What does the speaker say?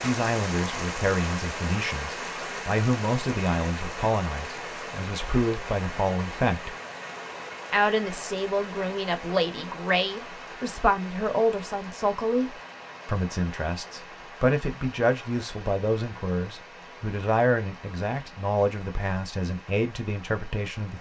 These islanders were Carians and Phoenicians, by whom most of the islands were colonized, as was proved by the following fact. "Out in the stable grooming up Lady Grey," responded her older son sulkily. From its interests, but if it be judged useful by those inquirers who desire an exact knowledge of the past as an aid to the interpretation of the